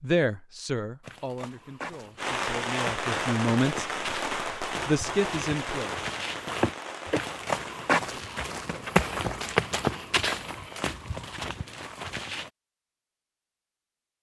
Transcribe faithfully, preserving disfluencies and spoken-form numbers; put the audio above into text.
There, sir, all under control, he told me after a few moments. The skiff is in place.